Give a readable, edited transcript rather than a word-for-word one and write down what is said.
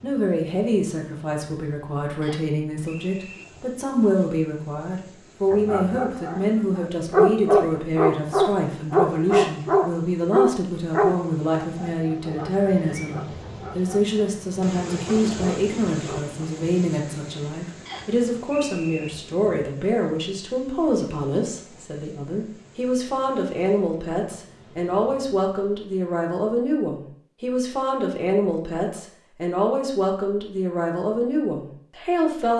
No very heavy sacrifice will be required for attaining this object, but some will be required, for we may hope that men who have just waded through a period of strife and revolution will be the last to put up long with a life of mere utilitarianism. Though socialists are sometimes accused by ignorant persons of aiming at such a life. It is of course a mere story the bear wishes to impose upon us, said the other. He was fond of animal pets, and always welcomed the arrival of a new one. Hail fell